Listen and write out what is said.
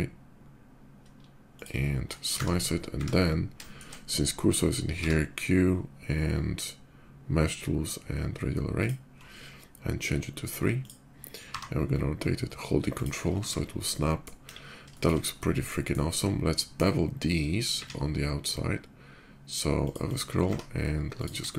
and slice it, and then since cursor is in here, Q and mesh tools and radial array, and change it to 3, and we're going to rotate it holding control so it will snap. That looks pretty freaking awesome. Let's bevel these on the outside, so I will scroll and let's just go